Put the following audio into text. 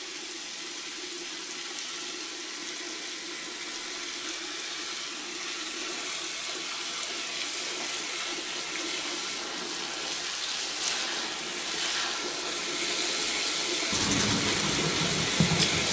(no speech)